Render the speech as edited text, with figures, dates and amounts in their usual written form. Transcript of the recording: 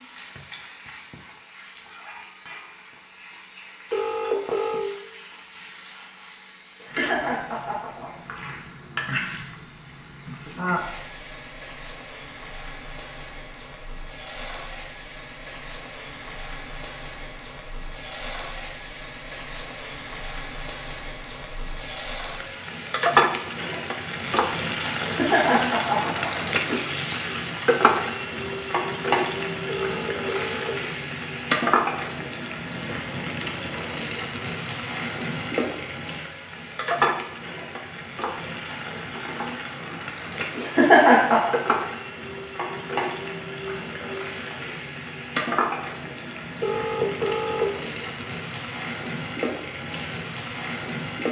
(no speech)